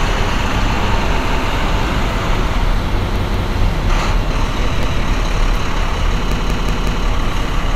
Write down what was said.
(no speech)